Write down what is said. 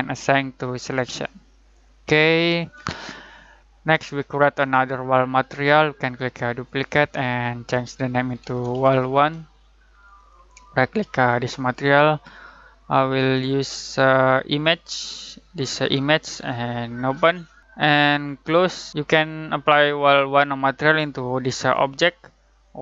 assign to selection. Okay, next we create another wall material. We can click duplicate and change the name into wall 1. Right click this material. I will use image, this image, and open and close. You can apply wall 1 material into this object